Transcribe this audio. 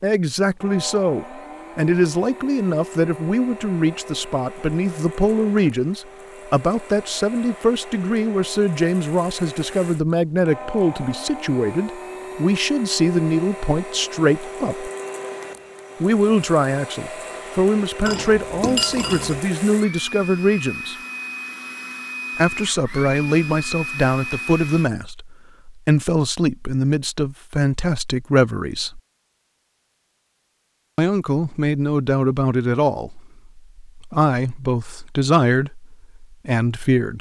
Exactly so. And it is likely enough that if we were to reach the spot beneath the polar regions, about that 71st degree where Sir James Ross has discovered the magnetic pole to be situated, we should see the needle point straight up. We will try, Axel, for we must penetrate all secrets of these newly discovered regions. After supper, I laid myself down at the foot of the mast and fell asleep in the midst of fantastic reveries. My uncle made no doubt about it at all. I both desired and feared.